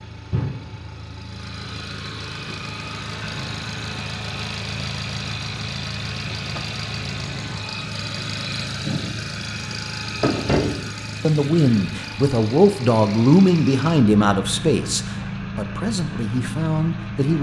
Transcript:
In the wind, with a wolf dog looming behind him out of space, but presently he found that he